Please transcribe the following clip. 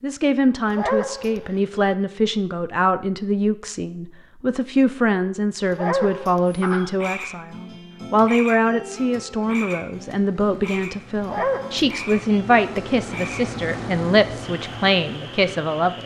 This gave him time to escape, and he fled in a fishing boat out into the Euxine, with a few friends and servants who had followed him into exile. While they were out at sea, a storm arose, and the boat began to fill. Cheeks which invite the kiss of a sister, and lips which claim the kiss of a lover.